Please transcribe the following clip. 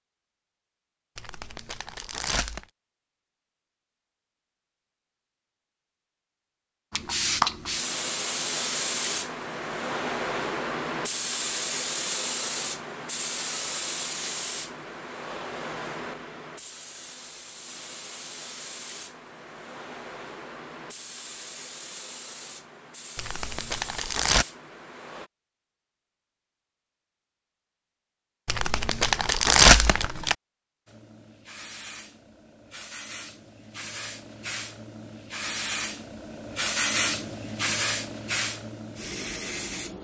(no speech)